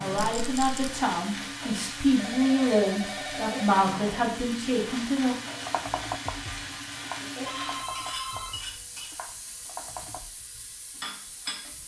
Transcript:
Arriving at the town, he speedily learned that Margaret had been taken to the